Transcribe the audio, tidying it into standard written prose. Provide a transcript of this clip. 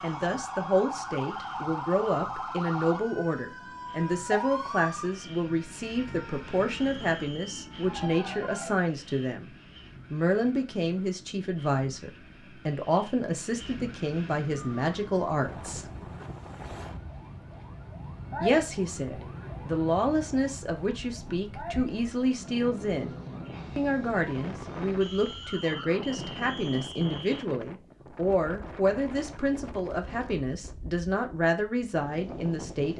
and thus the whole state will grow up in a noble order, and the several classes will receive the proportion of happiness which nature assigns to them. Merlin became his chief advisor, and often assisted the king by his magical arts. "Yes," he said, "the lawlessness of which you speak too easily steals in. Being our guardians, we would look to their greatest happiness individually, or whether this principle of happiness does not rather reside in the state